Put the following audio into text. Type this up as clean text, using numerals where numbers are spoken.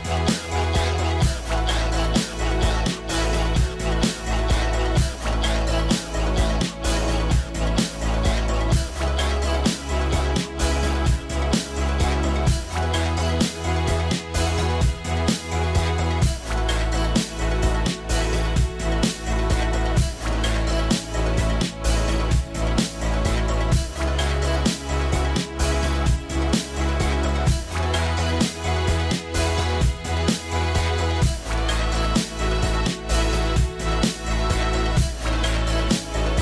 (no speech)